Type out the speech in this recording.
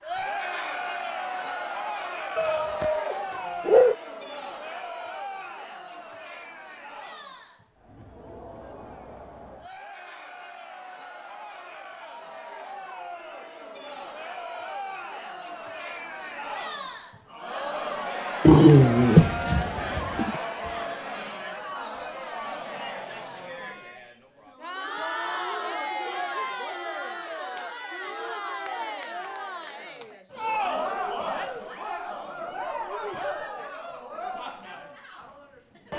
(no speech)